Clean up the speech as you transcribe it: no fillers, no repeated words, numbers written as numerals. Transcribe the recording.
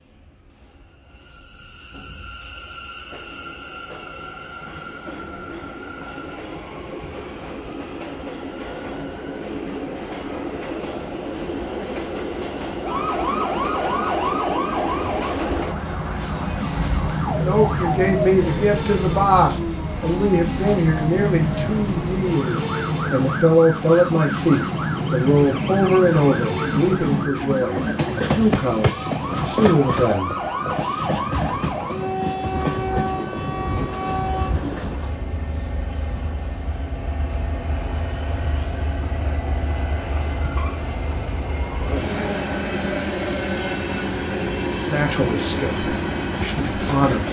Nope, it gave me the gift to the boss, and we have been here nearly 2 years, and the fellow fell at my feet, and rolled over and over, weeping for joy. Do come, see what happened. Naturally skilled. Honor.